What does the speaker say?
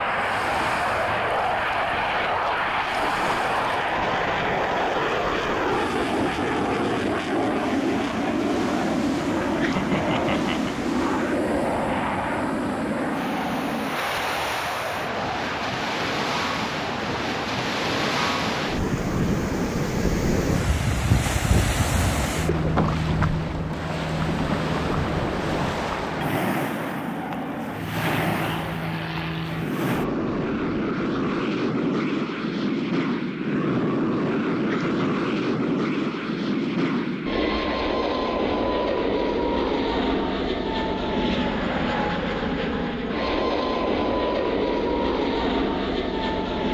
(no speech)